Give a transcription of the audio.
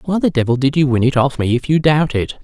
Why the devil did you win it off me if you doubt it?